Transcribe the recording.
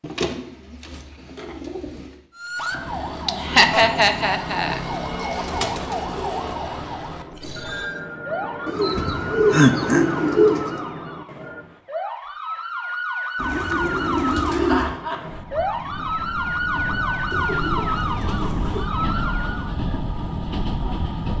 (no speech)